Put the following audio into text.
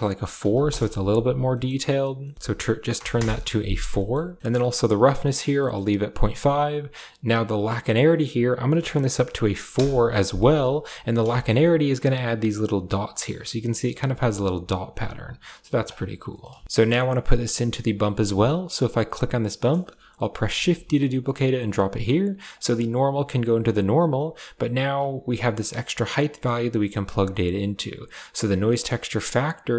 like a 4, so it's a little bit more detailed. So just turn that to a 4. And then also the roughness here, I'll leave at 0.5. Now the laconarity here, I'm going to turn this up to a 4 as well. And the laconarity is going to add these little dots here. So you can see it kind of has a little dot pattern. So that's pretty cool. So now I want to put this into the bump as well. So if I click on this bump, I'll press Shift D to duplicate it and drop it here. So the normal can go into the normal, but now we have this extra height value that we can plug data into. So the noise texture factor